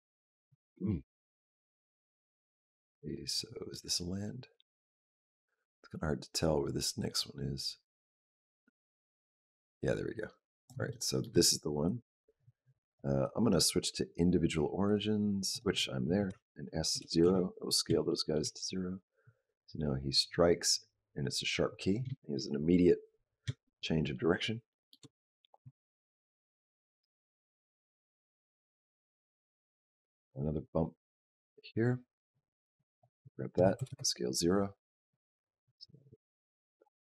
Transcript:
Okay, so is this a land? It's kind of hard to tell where this next one is. Yeah, there we go. All right, so this is the one. I'm going to switch to individual origins, which I'm there, and S0. It will scale those guys to 0. So now he strikes, and it's a sharp key. He has an immediate change of direction. Another bump here. Grab that, scale 0.